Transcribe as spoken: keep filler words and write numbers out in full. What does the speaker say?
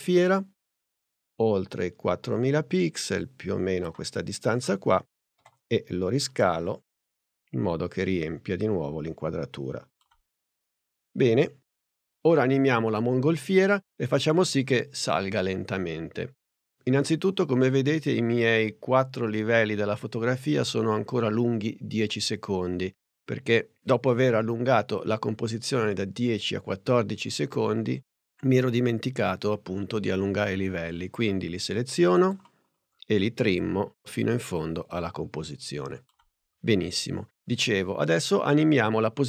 fiera, oltre i quattromila pixel, più o meno a questa distanza qua, e lo riscalo in modo che riempia di nuovo l'inquadratura. Bene, ora animiamo la mongolfiera e facciamo sì che salga lentamente. Innanzitutto, come vedete, i miei quattro livelli della fotografia sono ancora lunghi dieci secondi, perché dopo aver allungato la composizione da dieci a quattordici secondi mi ero dimenticato appunto di allungare i livelli, quindi li seleziono e li trimmo fino in fondo alla composizione. Benissimo, dicevo, adesso animiamo la posizione